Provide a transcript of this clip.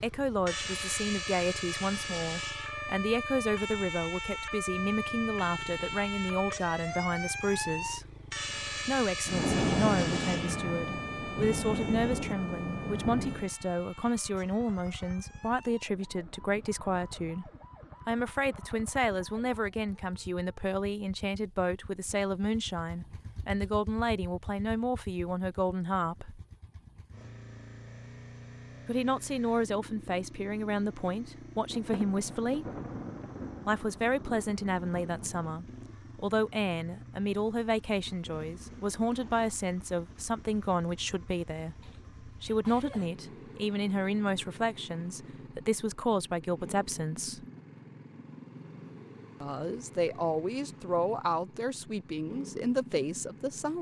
Echo Lodge was the scene of gaieties once more, and the echoes over the river were kept busy mimicking the laughter that rang in the old garden behind the spruces. "No, Excellency, no," returned the steward, with a sort of nervous trembling, which Monte Cristo, a connoisseur in all emotions, rightly attributed to great disquietude. "I am afraid the twin sailors will never again come to you in the pearly, enchanted boat with a sail of moonshine, and the golden lady will play no more for you on her golden harp." Could he not see Nora's elfin face peering around the point, watching for him wistfully? Life was very pleasant in Avonlea that summer, although Anne, amid all her vacation joys, was haunted by a sense of something gone which should be there. She would not admit, even in her inmost reflections, that this was caused by Gilbert's absence. "Because they always throw out their sweepings in the face of the sun."